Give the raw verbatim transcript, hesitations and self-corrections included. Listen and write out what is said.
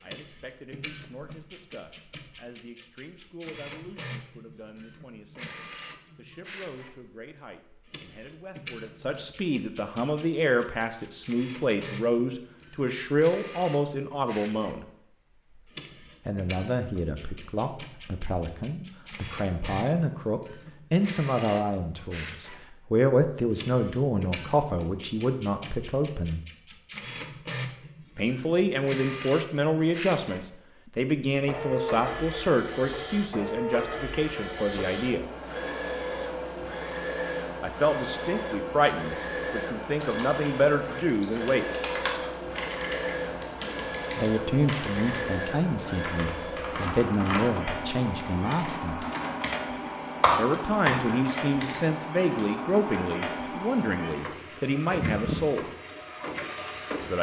I had expected him to snort his disgust, as the extreme school of evolutionists would have done in the twentieth century. The ship rose to a great height and headed westward at such speed that the hum of the air past its smooth plates rose to a shrill, almost inaudible moan. In another he had a picklock, a pelican, a crampie and a crook, and some other island tools, wherewith there was no door nor coffer which he would not pick open. Painfully and with enforced mental readjustments, they began a philosophical search for excuses and justifications for the idea. I felt distinctly frightened, but could think of nothing better to do than wait. They returned from whence they came, said he, and did no more but change their master. There were times when he seemed to sense vaguely, gropingly, wonderingly, that he might have a soul. Should